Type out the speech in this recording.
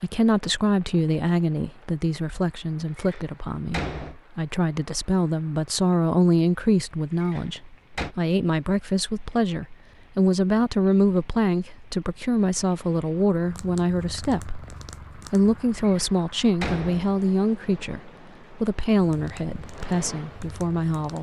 I cannot describe to you the agony that these reflections inflicted upon me. I tried to dispel them, but sorrow only increased with knowledge. I ate my breakfast with pleasure, and was about to remove a plank to procure myself a little water when I heard a step, and looking through a small chink I beheld a young creature, with a pail on her head, passing before my hovel.